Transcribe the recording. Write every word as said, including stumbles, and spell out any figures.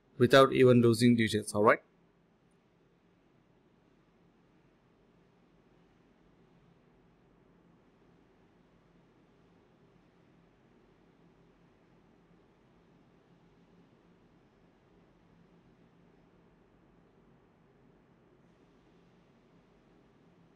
without even losing details. All right.